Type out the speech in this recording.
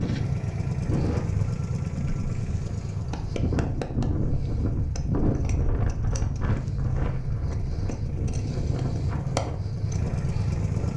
(no speech)